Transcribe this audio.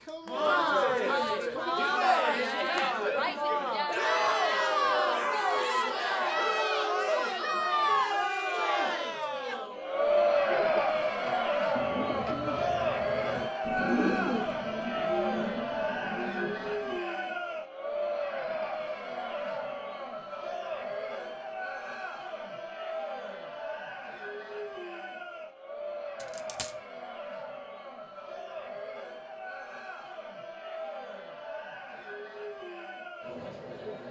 Come on. Do it.